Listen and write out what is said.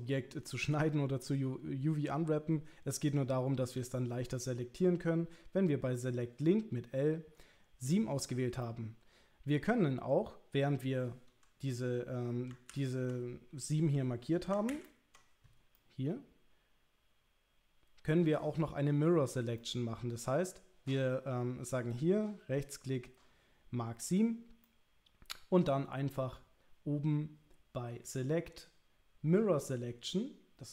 Objekt zu schneiden oder zu UV unwrappen. Es geht nur darum, dass wir es dann leichter selektieren können, wenn wir bei Select Link mit L Seam ausgewählt haben. Wir können auch, während wir diese Seam hier markiert haben, hier, können wir auch noch eine Mirror Selection machen. Das heißt, wir sagen hier, Rechtsklick, Mark Seam und dann einfach oben bei Select Mirror Selection, das